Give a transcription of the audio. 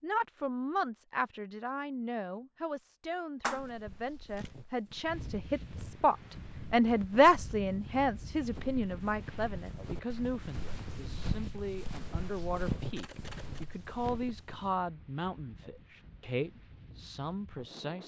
Not for months after did I know how a stone thrown at a venture had chanced to hit the spot, and had vastly enhanced his opinion of my cleverness. Because Newfoundland is simply an underwater peak, you could call these cod mountain fish. Kate, some precise